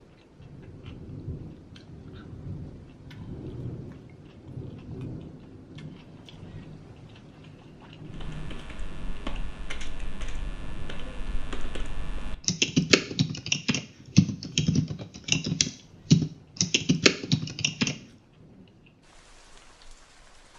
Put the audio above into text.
(no speech)